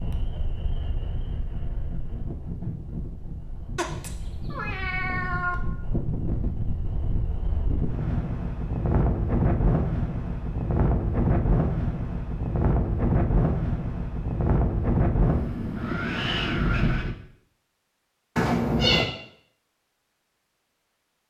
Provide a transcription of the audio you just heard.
(no speech)